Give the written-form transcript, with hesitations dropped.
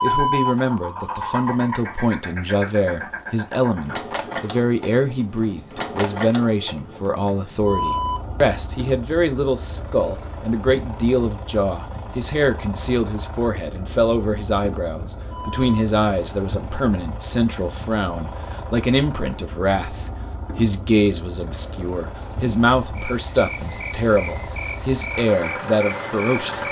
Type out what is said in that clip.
It will be remembered that the fundamental point in Javert, his element, the very air he breathed, was veneration for all authority. For the rest, he had very little skull and a great deal of jaw. His hair concealed his forehead and fell over his eyebrows. Between his eyes there was a permanent central frown, like an imprint of wrath. His gaze was obscure, his mouth pursed up and terrible, his air that of ferociousness.